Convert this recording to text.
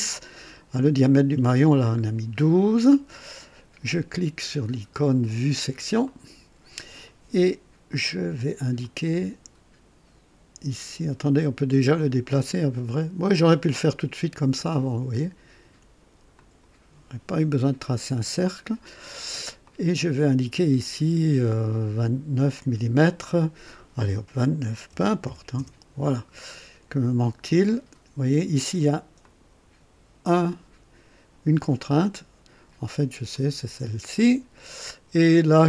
Le diamètre du maillon, là, on a mis 12. Je clique sur l'icône vue section et je vais indiquer ici, attendez, on peut déjà le déplacer à peu près. Moi, j'aurais pu le faire tout de suite comme ça avant, vous voyez. Je n'aurais pas eu besoin de tracer un cercle. Et je vais indiquer ici 29 mm. Allez, hop, 29, peu importe. Hein. Voilà. Que me manque-t-il? Vous voyez, ici, il y a une contrainte. En fait, je sais, c'est celle-ci. Et là,